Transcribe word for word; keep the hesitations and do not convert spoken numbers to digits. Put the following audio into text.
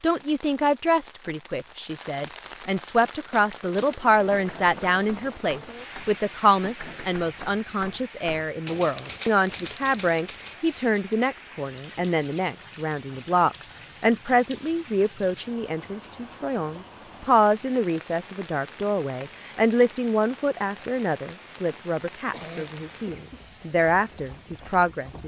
"Don't you think I've dressed pretty quick?" she said, and swept across the little parlor and sat down in her place with the calmest and most unconscious air in the world. On to the cab rank, he turned the next corner, and then the next, rounding the block, and presently, reapproaching the entrance to Troyon's, paused in the recess of a dark doorway, and lifting one foot after another, slipped rubber caps over his heels. Thereafter, his progress